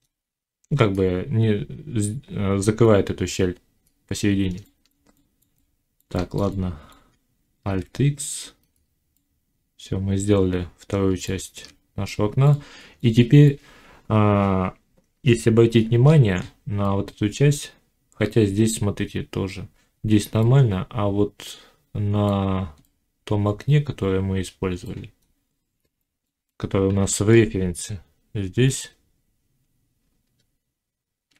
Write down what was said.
Как бы не закрывает эту щель посередине. Так, ладно. Alt-X. Все, мы сделали вторую часть нашего окна. И теперь, если обратить внимание на вот эту часть, хотя здесь, смотрите, тоже здесь нормально, а вот на том окне, которое мы использовали, которое у нас в референсе, здесь